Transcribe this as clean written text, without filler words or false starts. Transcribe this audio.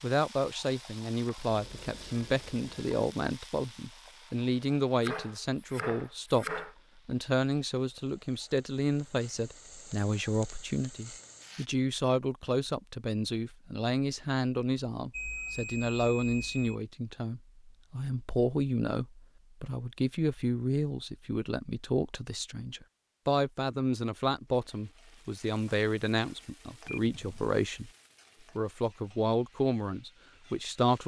Without vouchsafing any reply, the captain beckoned to the old man to follow him, and leading the way to the central hall, stopped, and turning so as to look him steadily in the face, said, "Now is your opportunity." The Jew sidled close up to Ben Zoof, and laying his hand on his arm, said in a low and insinuating tone, "I am poor, you know, but I would give you a few reals if you would let me talk to this stranger." 5 fathoms and a flat bottom was the unvaried announcement after each operation, for a flock of wild cormorants, which startled